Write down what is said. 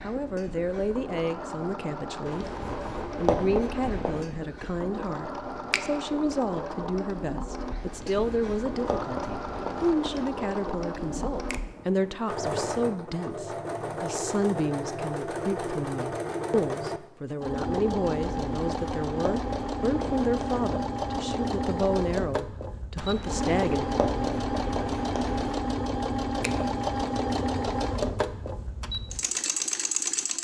However, there lay the eggs on the cabbage leaf, and the green caterpillar had a kind heart, so she resolved to do her best. But still there was a difficulty. Whom should the caterpillar consult? And their tops are so dense, the sunbeams cannot creep through them. Fools, for there were not many boys, and those that there were learned from their father to shoot with the bow and arrow, to hunt the stag and